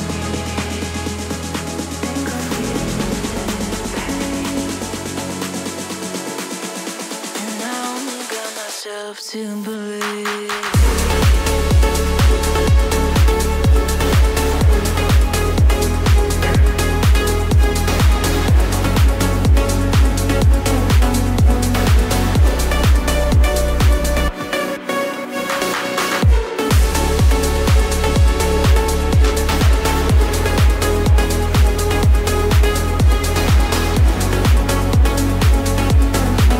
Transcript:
To believe.